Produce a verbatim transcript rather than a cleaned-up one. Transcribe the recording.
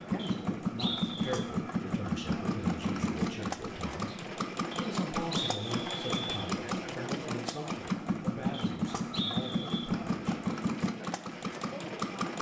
Not careful determines how many Jews will check their phones. It is impossible with such a title to look for insulting or bad news all over the page.